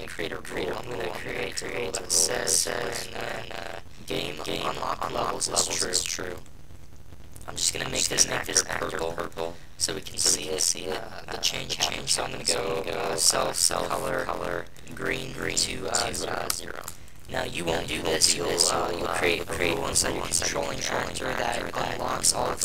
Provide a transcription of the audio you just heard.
create a rule. I'm gonna create a rule that says when game unlock levels is true. I'm just gonna make this actor purple so we can see the change happen. So I'm gonna go self color green to 0. Now you won't do this. You'll create a rule inside your controlling actor that unlocks all of